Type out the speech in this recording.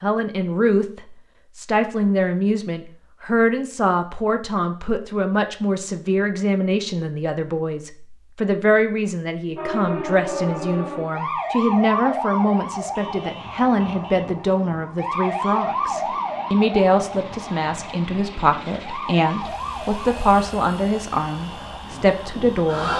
Helen and Ruth, stifling their amusement, heard and saw poor Tom put through a much more severe examination than the other boys, for the very reason that he had come dressed in his uniform. She had never for a moment suspected that Helen had been the donor of the 3 frogs. Jimmie Dale slipped his mask into his pocket and, with the parcel under his arm, stepped to the door